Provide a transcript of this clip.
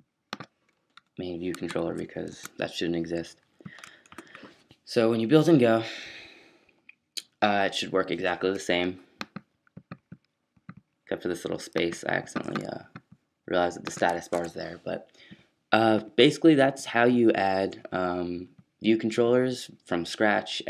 main view controller because that shouldn't exist. So when you build in Go, it should work exactly the same, except for this little space. I accidentally realized that the status bar is there, but basically that's how you add view controllers from scratch